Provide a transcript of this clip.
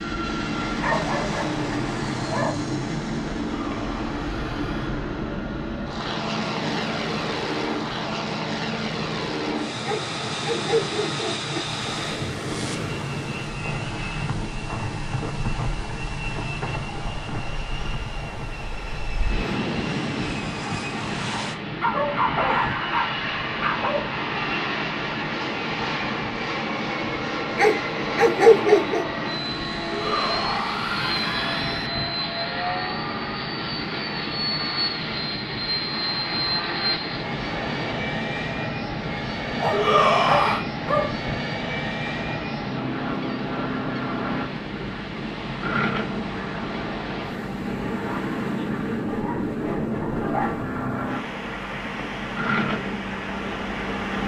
(no speech)